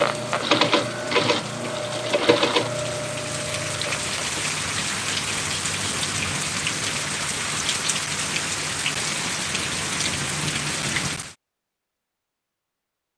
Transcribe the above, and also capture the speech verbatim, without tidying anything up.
(no speech)